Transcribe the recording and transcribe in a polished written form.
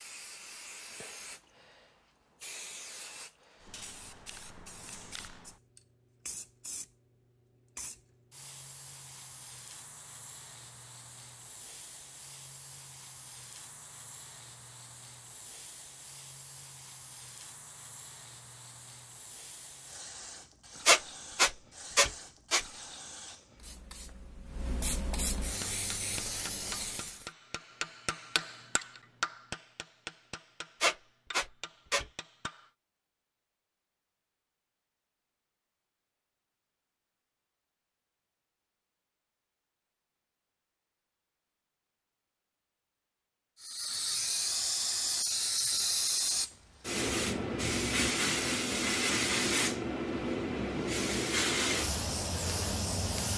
(no speech)